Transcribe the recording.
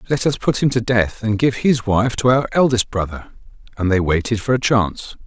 Let us put him to death and give his wife to our eldest brother." And they waited for a chance.